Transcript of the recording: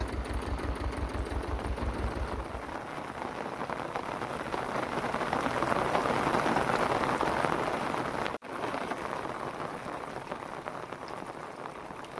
(no speech)